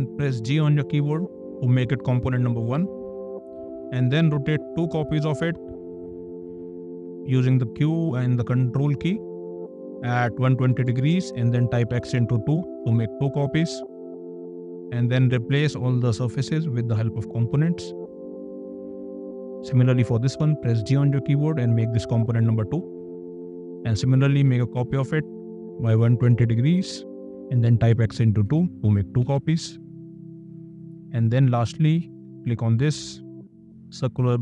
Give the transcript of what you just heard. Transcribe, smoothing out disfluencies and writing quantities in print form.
press G on your keyboard to make it component number 1, and then rotate 2 copies of it using the Q and the control key at 120 degrees, and then type X into 2 to make 2 copies, and then replace all the surfaces with the help of components. Similarly for this one, press G on your keyboard and make this component number 2, and similarly make a copy of it by 120 degrees, and then type X into 2 to make 2 copies. And then lastly, click on this circular